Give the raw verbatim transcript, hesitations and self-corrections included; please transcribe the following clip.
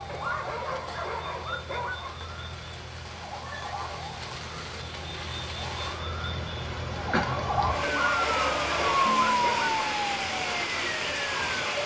(no speech)